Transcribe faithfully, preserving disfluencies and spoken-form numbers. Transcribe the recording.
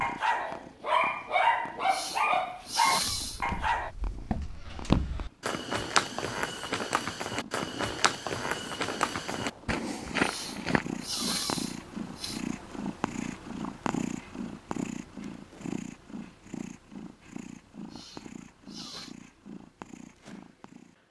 (no speech)